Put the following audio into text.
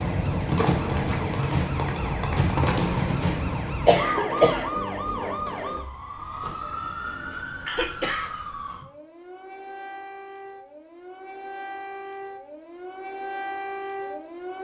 (no speech)